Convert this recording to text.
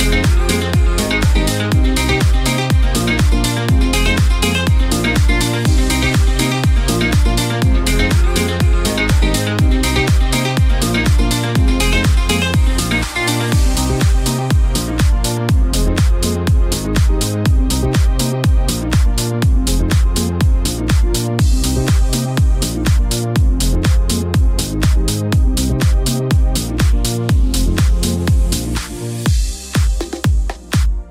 (no speech)